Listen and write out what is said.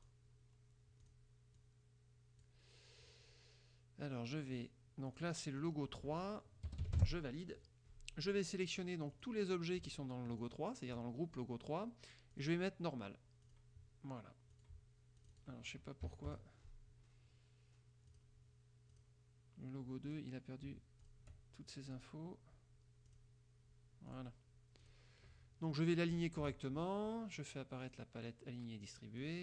Alors je vais, donc là c'est le logo 3, je valide. Je vais sélectionner donc tous les objets qui sont dans le logo 3, c'est-à-dire dans le groupe logo 3, et je vais mettre normal. Voilà. Alors je sais pas pourquoi. Le logo 2, il a perdu toutes ces infos. Voilà. Donc je vais l'aligner correctement, je fais apparaître la palette alignée et distribuée.